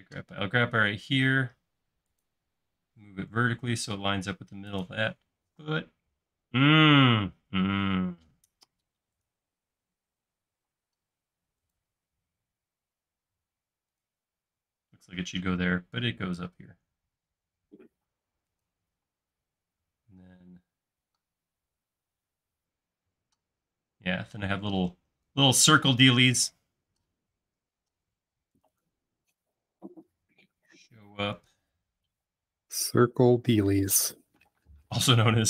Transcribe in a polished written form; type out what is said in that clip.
I'll grab it right here, move it vertically so it lines up with the middle of that foot. Looks like it should go there, but it goes up here. And then, yeah, then I have little circle dealies show up. Circle dealies. Also known as